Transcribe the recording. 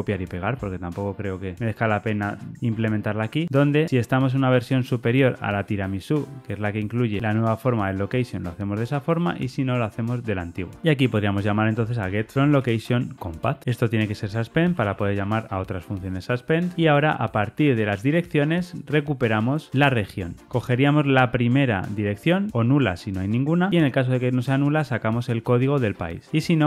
copiar y pegar, porque tampoco creo que merezca la pena implementarla aquí, donde si estamos en una versión superior a la tiramisú, que es la que incluye la nueva forma del location, lo hacemos de esa forma, y si no, lo hacemos de la antigua. Y aquí podríamos llamar entonces a getFromLocationCompat. Esto tiene que ser suspend para poder llamar a otras funciones suspend. Y ahora, a partir de las direcciones, recuperamos la región. Cogeríamos la primera dirección, o nula si no hay ninguna, y en el caso de que no sea nula, sacamos el código del país. Y si no,